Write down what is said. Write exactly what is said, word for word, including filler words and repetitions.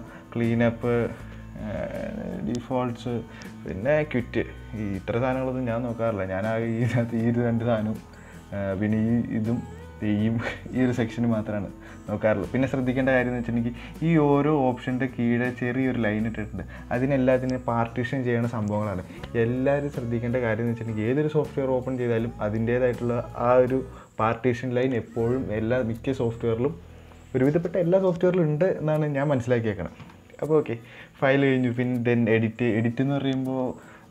Cleanup, defaults, പിന്നെ quit. ഈ ഇത്ര സാധനങ്ങളൊന്നും ഞാൻ നോക്കാറില്ല. ഞാൻ ആ ഇതിനകത്ത് ഈ ഒരു രണ്ട് സാധനവും പിന്നെ ഈ ഇതും ഈ ഈ ഒരു സെക്ഷന് മാത്രമാണ് നോക്കാറുള്ളൂ. പിന്നെ ശ്രദ്ധിക്കേണ്ട കാര്യം എന്ന് വെച്ചിട്ടുണ്ടെങ്കിൽ ഈ ഓരോ ഓപ്ഷൻ്റെ കീഴെ ചെറിയൊരു ലൈൻ ഇട്ടിട്ടുണ്ട്. അതിനെല്ലാത്തിനും പാർട്ടീഷൻ ചെയ്യുന്ന സംഭവങ്ങളാണ്. എല്ലാവരും ശ്രദ്ധിക്കേണ്ട കാര്യം എന്ന് വെച്ചിട്ടുണ്ടെങ്കിൽ ഏതൊരു സോഫ്റ്റ്വെയർ ഓപ്പൺ ചെയ്താലും അതിൻ്റേതായിട്ടുള്ള ആ ഒരു പാർട്ടീഷൻ ലൈൻ എപ്പോഴും എല്ലാ മിക്ക സോഫ്റ്റ്വെയറിലും ഒരുവിധപ്പെട്ട എല്ലാ സോഫ്റ്റ്വെയറിലും ഉണ്ട് എന്നാണ് ഞാൻ മനസ്സിലാക്കിയേക്കണം. അപ്പോൾ ഓക്കെ, ഫയൽ കഴിഞ്ഞു. പിന്നെ ദെൻ എഡിറ്റ്. എഡിറ്റ് എന്ന് പറയുമ്പോൾ